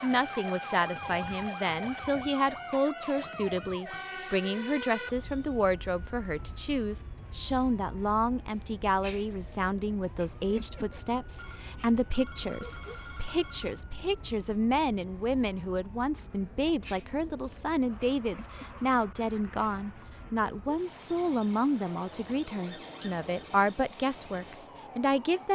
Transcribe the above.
Nothing would satisfy him then till he had clothed her suitably, bringing her dresses from the wardrobe for her to choose, shown that long empty gallery resounding with those aged footsteps, and the pictures of men and women who had once been babes like her little son and David's, now dead and gone, not one soul among them all to greet her. Of it are but guesswork, and I give them